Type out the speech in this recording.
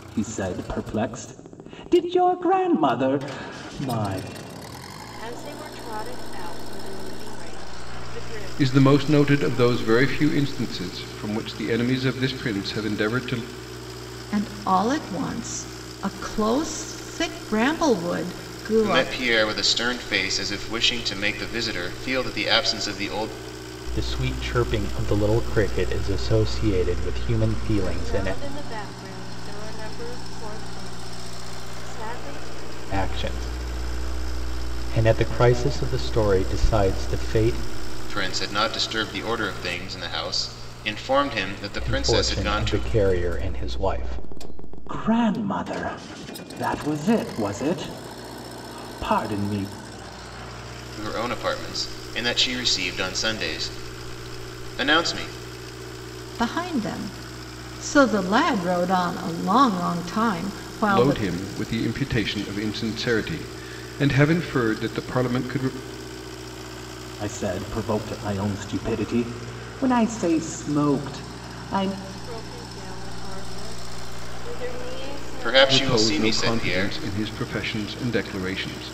he said, perplexed. Did your grandmother... My... As they were trotted out for the moving race, the grid... is the most noted of those very few instances from which the enemies of this prince have endeavored to... And all at once, a close, thick bramblewood grew up... met Pierre with a stern face, as if wishing to make the visitor feel that the absence of the old... The sweet chirping of the little cricket is associated with human feelings in it. In the background, there were a number of poor things. Sadly... actions. And at the crisis of the story decides the fate... Prince had not disturbed the order of things in the house, informed him that the princess had gone to... the carrier and his wife. Grandmother. That was it, was it? Pardon me. To her own apartments, and that she received on Sundays. Announce me. Behind them. So the lad rode on a long, long time, while... Load him with the imputation of insincerity, and have inferred that the Parliament could... I said, provoked at my own stupidity. When I say smoked, I'm... Perhaps you will see me, said Pierre. In his professions and declarations.